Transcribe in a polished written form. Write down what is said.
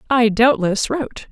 I doubtless wrote.